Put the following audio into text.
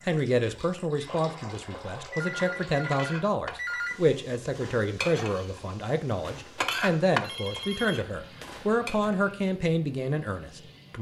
Henrietta's personal response to this request was a check for $10,000, which, as Secretary and Treasurer of the fund, I acknowledged, and then, of course, returned to her, whereupon her campaign began in earnest.